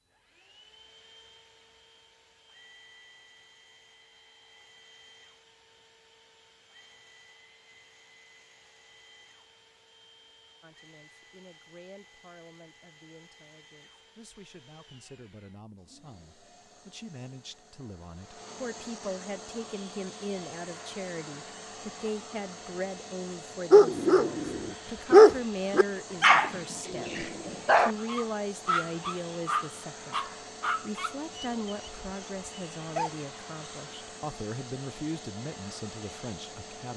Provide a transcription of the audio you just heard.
continents in a grand parliament of the intelligence. This we should now consider but a nominal sum, but she managed to live on it. Poor people had taken him in out of charity, but they had bread only for themselves. To conquer matter is the first step. To realize the ideal is the second. Reflect on what progress has already accomplished. The author had been refused admittance into the French Academy.